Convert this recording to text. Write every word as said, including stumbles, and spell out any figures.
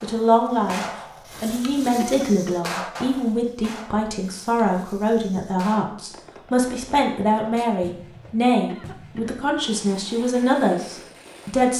but a long life, and he men did live long, even with deep biting sorrow corroding at their hearts, must be spent without Mary, nay, with the consciousness she was another's, dead